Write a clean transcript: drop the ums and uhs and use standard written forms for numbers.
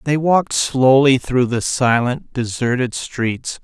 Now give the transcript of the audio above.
They walked slowly through the silent, deserted streets,